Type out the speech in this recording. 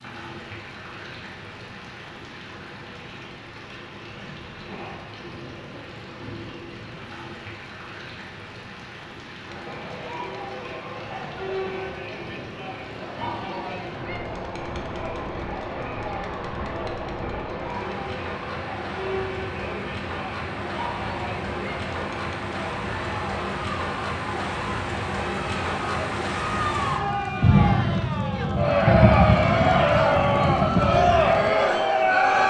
(no speech)